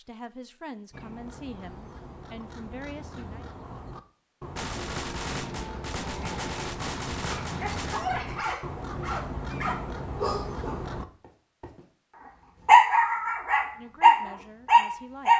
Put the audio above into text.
to have his friends come and see him, and from various United in a great measure as he liked.